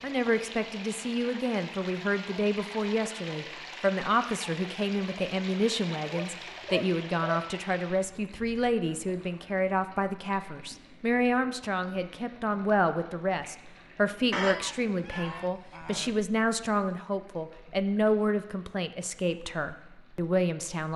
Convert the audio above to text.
I never expected to see you again, for we heard the day before yesterday from the officer who came in with the ammunition wagons that you had gone off to try to rescue 3 ladies who had been carried off by the Kaffirs. Mary Armstrong had kept on well with the rest. Her feet were extremely painful, but she was now strong and hopeful, and no word of complaint escaped her. To Williamstown